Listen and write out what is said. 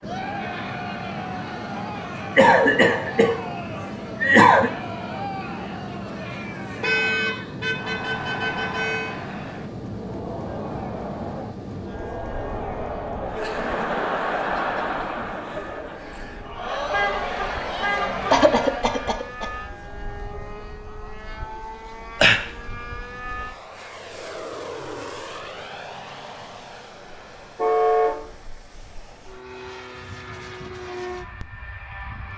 (no speech)